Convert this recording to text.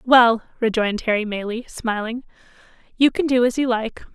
"Well," rejoined Harry Maylie, smiling, "you can do as you like.